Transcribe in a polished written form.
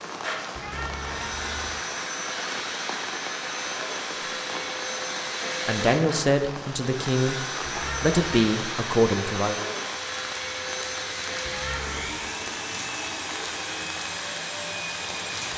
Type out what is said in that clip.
And Daniel said unto the king, Let it be according to thy word.